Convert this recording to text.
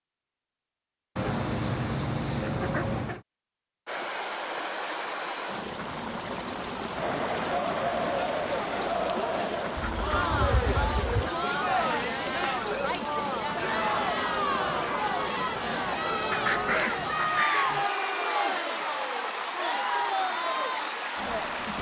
(no speech)